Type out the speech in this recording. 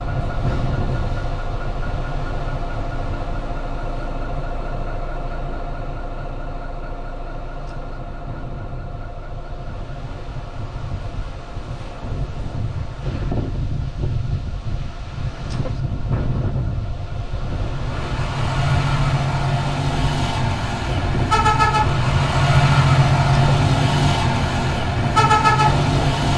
(no speech)